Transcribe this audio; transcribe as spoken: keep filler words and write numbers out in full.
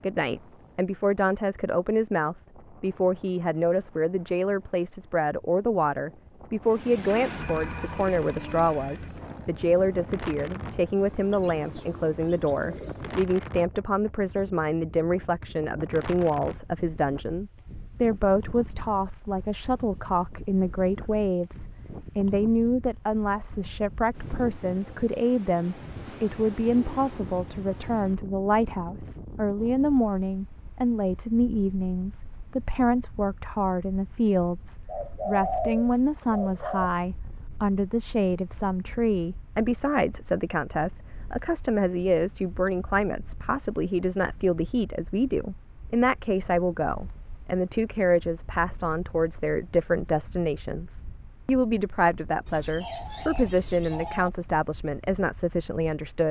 Good night. And before Dantes could open his mouth, before he had noticed where the jailer placed his bread or the water, before he had glanced towards the corner where the straw was, the jailer disappeared, taking with him the lamp and closing the door, leaving stamped upon the prisoner's mind the dim reflection of the dripping walls of his dungeon. Their boat was tossed like a shuttlecock in the great waves, and they knew that unless the shipwrecked persons could aid them, it would be impossible to return to the lighthouse. Early in the morning and late in the evenings, the parents worked hard in the fields, resting when the sun was high, under the shade of some tree. And besides, said the Countess, accustomed as he is to burning climates, possibly he does not feel the heat as we do. In that case I will go. And the two carriages passed on towards their different destinations. You will be deprived of that pleasure. Her position in the Count's establishment is not sufficiently understood.